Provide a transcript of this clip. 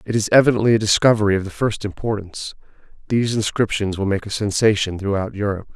It is evidently a discovery of the first importance. These inscriptions will make a sensation throughout Europe.